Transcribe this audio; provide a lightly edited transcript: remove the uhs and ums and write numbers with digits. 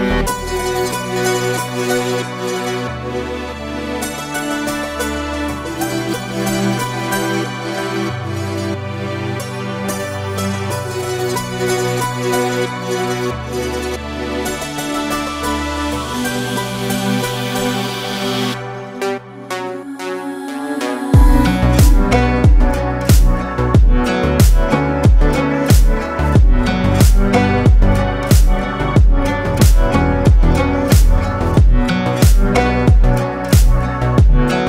(no speech)